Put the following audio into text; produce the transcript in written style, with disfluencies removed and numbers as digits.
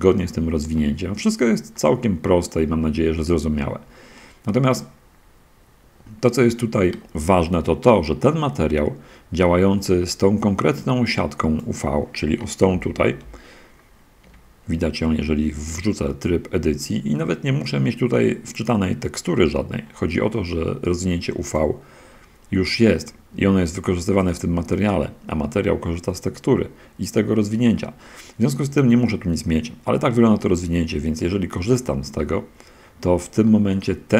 zgodnie z tym rozwinięciem. Wszystko jest całkiem proste i mam nadzieję, że zrozumiałe. Natomiast to, co jest tutaj ważne, to to, że ten materiał działający z tą konkretną siatką UV, czyli z tą tutaj, widać ją, jeżeli wrzucę tryb edycji i nawet nie muszę mieć tutaj wczytanej tekstury żadnej. Chodzi o to, że rozwinięcie UV już jest i ono jest wykorzystywane w tym materiale, a materiał korzysta z tekstury i z tego rozwinięcia. W związku z tym nie muszę tu nic mieć, ale tak wygląda to rozwinięcie, więc jeżeli korzystam z tego, to w tym momencie ten